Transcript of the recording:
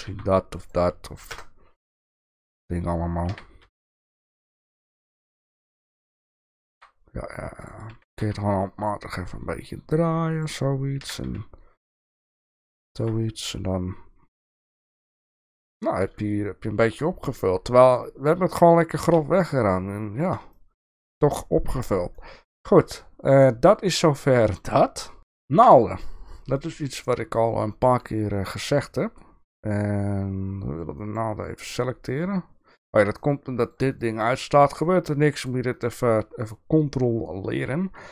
Dativ. Den gaan we mal. Ja. Dit handmatig even een beetje draaien, zoiets en dan nou, heb je een beetje opgevuld. Terwijl we hebben het gewoon lekker grof weggedaan en ja, toch opgevuld. Goed, dat is zover dat. Naalden, dat is iets wat ik al een paar keer gezegd heb. En we willen de naalden even selecteren. Oh ja, dat komt omdat dit ding uitstaat. Gebeurt er niks, moet je dit even controleren.